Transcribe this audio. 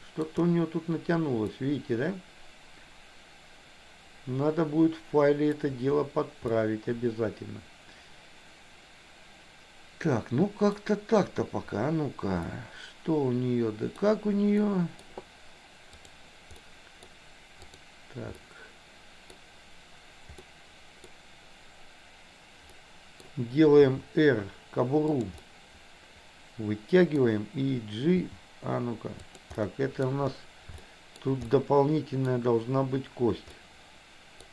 Что-то у него тут натянулось, видите, да? Надо будет в файле это дело подправить обязательно. Так, ну как-то так-то пока. А ну-ка, что у нее, да как у нее? Так. Делаем R, кобуру. Вытягиваем и G. А ну-ка. Так, это у нас тут дополнительная должна быть кость.